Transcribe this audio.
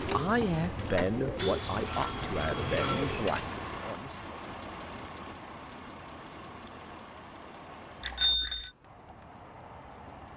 I have been what I ought to have been last month.